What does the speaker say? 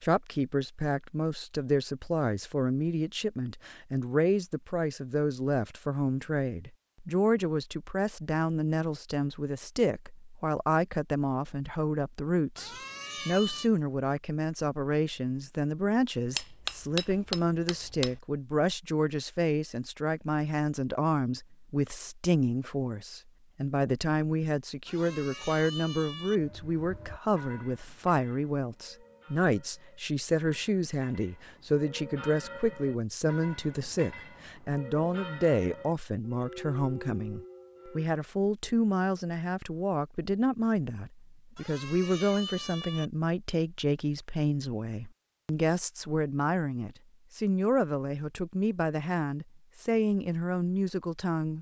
Shopkeepers packed most of their supplies for immediate shipment and raised the price of those left for home trade. Georgia was to press down the nettle stems with a stick while I cut them off and hoed up the roots. No sooner would I commence operations than the branches, slipping from under the stick, would brush Georgia's face and strike my hands and arms with stinging force. And by the time we had secured the required number of roots, we were covered with fiery welts. Nights she set her shoes handy so that she could dress quickly when summoned to the sick, and dawn of day often marked her homecoming. We had a full 2.5 miles to walk, but did not mind that, because we were going for something that might take Jakie's pains away. Guests were admiring it. Signora Vallejo took me by the hand, saying in her own musical tongue,